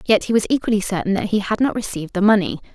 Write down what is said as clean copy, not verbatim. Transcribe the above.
Yet he was equally certain that he had not received the money.